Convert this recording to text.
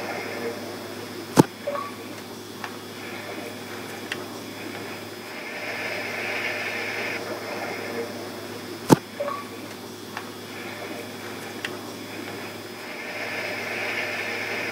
(no speech)